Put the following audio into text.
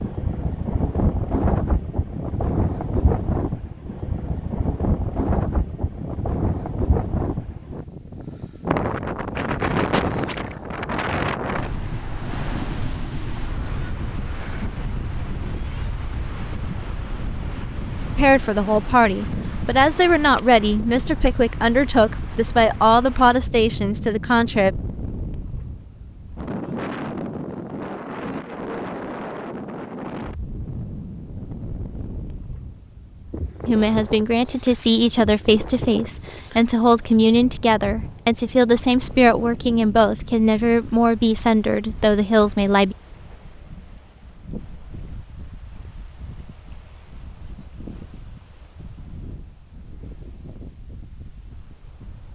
Prepared for the whole party, but as they were not ready, Mr. Pickwick undertook, despite all the protestations to the contrary, whom it has been granted to see each other face to face, and to hold communion together, and to feel the same spirit working in both, can never more be sundered, though the hills may lie.